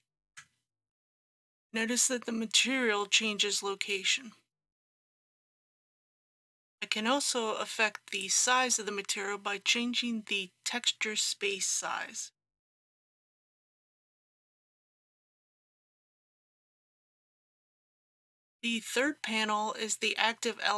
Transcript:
Notice that the material changes location. I can also affect the size of the material by changing the texture space size. The third panel is the active element.